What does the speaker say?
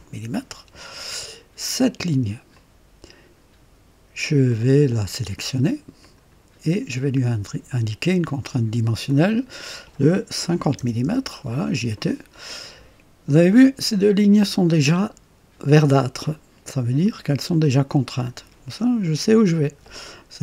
mm. Cette ligne, je vais la sélectionner et je vais lui indiquer une contrainte dimensionnelle de 50 mm. Voilà, j'y étais. Vous avez vu, ces deux lignes sont déjà verdâtres. Ça veut dire qu'elles sont déjà contraintes. Ça, je sais où je vais.